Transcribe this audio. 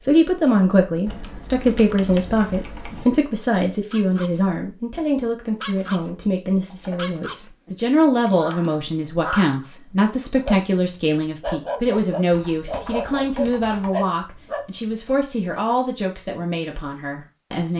So he put them on quickly, stuck his papers in his pocket, and took besides a few under his arm, intending to look them through at home to make the necessary notes. The general level of emotion is what counts, not the spectacular scaling of peaks. But it was of no use. He declined to move out of a walk, and she was forced to hear all the jokes that were made upon her. As an